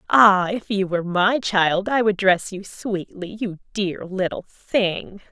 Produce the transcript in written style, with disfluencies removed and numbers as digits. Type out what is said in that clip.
Ah, if you were my child, I would dress you sweetly, you dear little thing.